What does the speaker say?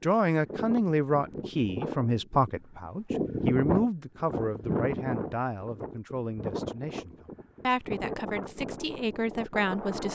Drawing a cunningly wrought key from his pocket pouch, he removed the cover of the right-hand dial of a controlling destination compass. Factory that covered 60 acres of ground was destroyed.